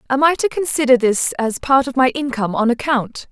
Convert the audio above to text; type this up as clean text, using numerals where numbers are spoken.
Am I to consider this as part of my income on account?